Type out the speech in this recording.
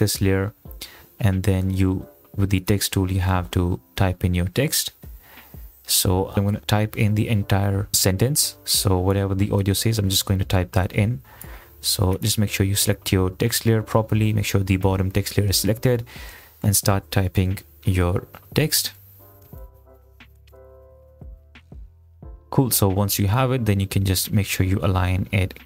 this layer, and then with the text tool, you have to type in your text. So I'm going to type in the entire sentence. So whatever the audio says, I'm just going to type that in. So just make sure you select your text layer properly. Make sure the bottom text layer is selected and start typing your text. Cool. So once you have it, then you can just make sure you align it